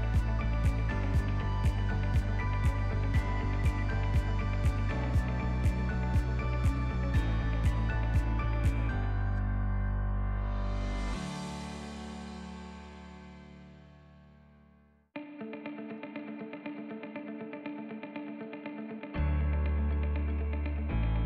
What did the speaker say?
(no speech)